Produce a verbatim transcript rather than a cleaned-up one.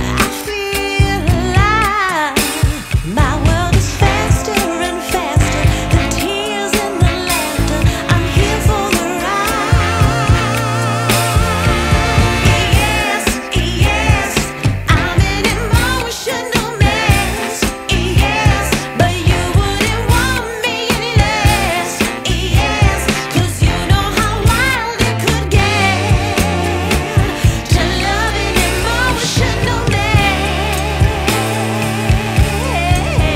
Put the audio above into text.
(no speech)